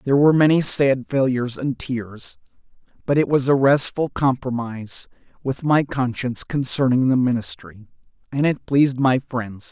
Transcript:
There were many sad failures and tears, but it was a restful compromise with my conscience concerning the ministry, and it pleased my friends.